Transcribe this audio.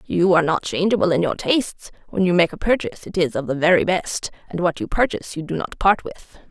You are not changeable in your tastes. When you make a purchase, it is of the very best, and what you purchase you do not part with.